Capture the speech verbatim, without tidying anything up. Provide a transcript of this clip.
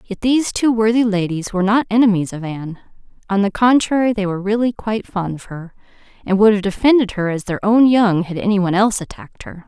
Yet these two worthy ladies were not enemies of Anne. On the contrary, they were really quite fond of her, and would have defended her as their own young had anyone else attacked her.